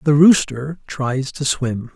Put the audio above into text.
The rooster tries to swim.